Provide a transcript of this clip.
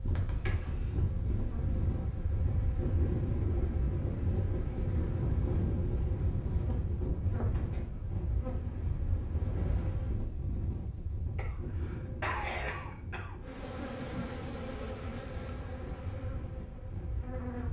(no speech)